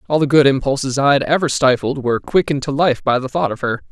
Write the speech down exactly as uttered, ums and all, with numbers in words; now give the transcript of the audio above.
All the good impulses I had ever stifled were quickened to life by the thought of her.